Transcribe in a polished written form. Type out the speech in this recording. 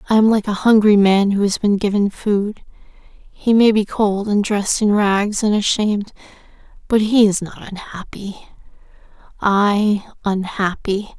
I am like a hungry man who has been given food. He may be cold and dressed in rags and ashamed, but he is not unhappy. I, unhappy,